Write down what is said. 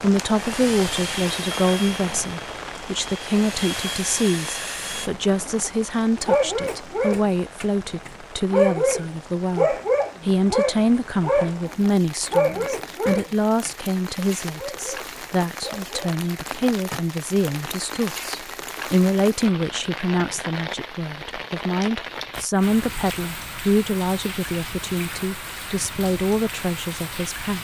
On the top of the water floated a golden vessel, which the king attempted to seize, but just as his hand touched it, away it floated to the other side of the well. He entertained the company with many stories, and at last came to his latest, that of turning the caliph and vizier into straws, in relating which he pronounced the magic word of mind, summoned the pedlar, who, delighted with the opportunity, displayed all the treasures of his pack,